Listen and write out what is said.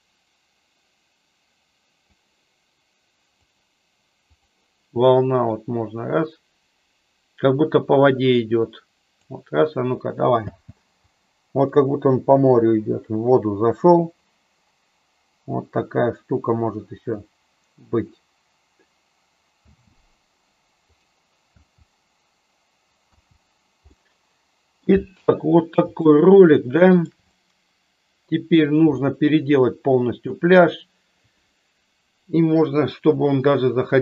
Волна вот можно раз. Как будто по воде идет. Вот раз, а ну-ка, давай. Вот как будто он по морю идет. В воду зашел. Вот такая штука может еще быть. Итак, вот такой ролик, да. Теперь нужно переделать полностью пляж. И можно, чтобы он даже заходил.